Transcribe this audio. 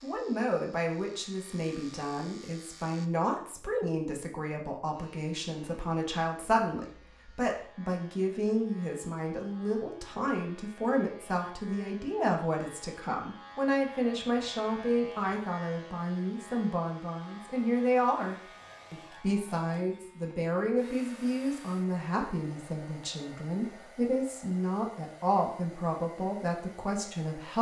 One mode by which this may be done is by not springing disagreeable obligations upon a child suddenly, but by giving his mind a little time to form itself to the idea of what is to come. When I had finished my shopping, I thought I would buy you some bonbons, and here they are. Besides the bearing of these views on the happiness of the children, it is not at all improbable that the question of health